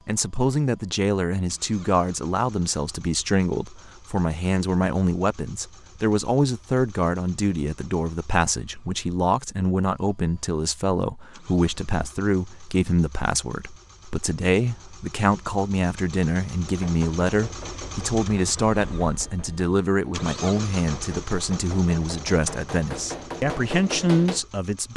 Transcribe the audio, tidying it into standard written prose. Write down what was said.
and supposing that the jailer and his 2 guards allowed themselves to be strangled, for my hands were my only weapons, there was always a 3rd guard on duty at the door of the passage, which he locked and would not open till his fellow, who wished to pass through, gave him the password. But today, the Count called me after dinner, and giving me a letter, he told me to start at once and to deliver it with my own hand to the person to whom it was addressed at Venice. The apprehensions of its